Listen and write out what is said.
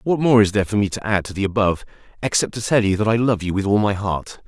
What more is there for me to add to the above, except to tell you that I love you with all my heart?